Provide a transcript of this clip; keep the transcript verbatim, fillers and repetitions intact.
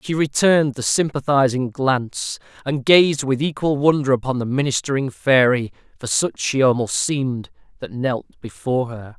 He returned the sympathizing glance, and gazed with equal wonder upon the ministering fairy, for such she almost seemed, that knelt before her.